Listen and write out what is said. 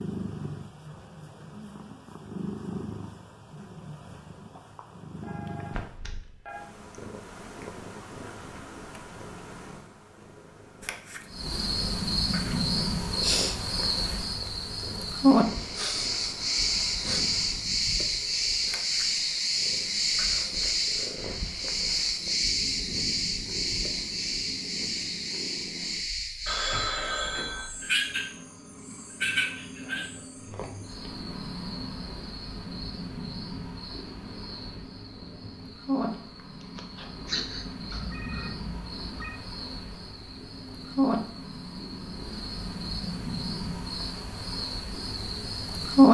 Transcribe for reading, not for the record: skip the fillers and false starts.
Hot.